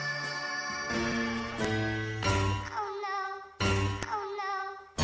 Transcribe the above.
(no speech)